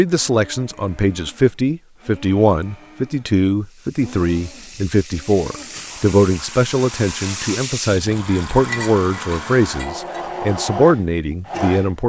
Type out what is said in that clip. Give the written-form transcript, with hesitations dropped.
Read the selections on pages 50, 51, 52, 53, and 54, devoting special attention to emphasizing the important words or phrases and subordinating the unimportant